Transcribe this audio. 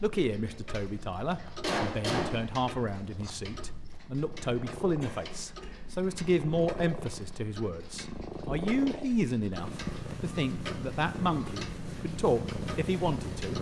"Look here, Mr. Toby Tyler." And Ben turned half around in his seat and looked Toby full in the face, so as to give more emphasis to his words. "Are you heathen enough to think that that monkey could talk if he wanted to?"